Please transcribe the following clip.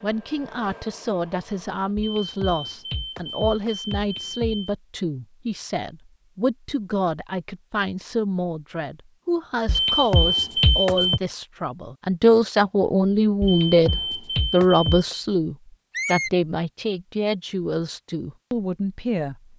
When King Arthur saw that his army was lost, and all his knights slain but 2, he said, "Would to God I could find Sir Modred, who has caused all this trouble." And those that were only wounded the robbers slew, that they might take their jewels too. Who wouldn't peer?